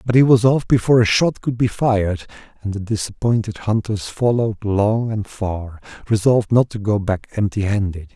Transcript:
But he was off before a shot could be fired, and the disappointed hunters followed long and far, resolved not to go back empty-handed.